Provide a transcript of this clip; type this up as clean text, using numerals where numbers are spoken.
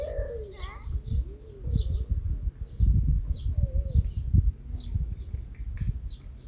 (no speech)